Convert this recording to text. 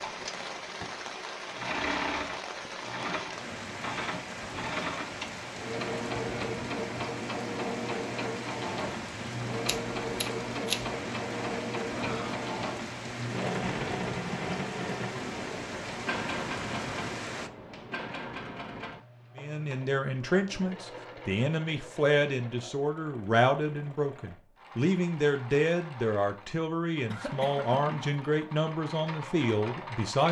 In their entrenchments, the enemy fled in disorder, routed and broken, leaving their dead, their artillery, and small arms in great numbers on the field, besides